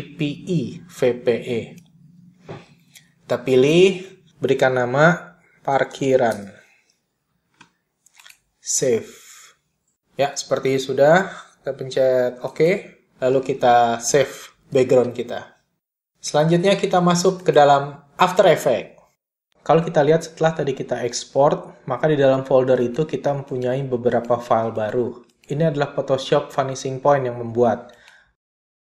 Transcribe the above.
VPI, VPE. Kita pilih, berikan nama parkiran. Save. Ya, seperti sudah. Kita pencet OK. Lalu kita save background kita. Selanjutnya kita masuk ke dalam After Effects. Kalau kita lihat setelah tadi kita ekspor, maka di dalam folder itu kita mempunyai beberapa file baru. Ini adalah Photoshop Vanishing Point yang membuat.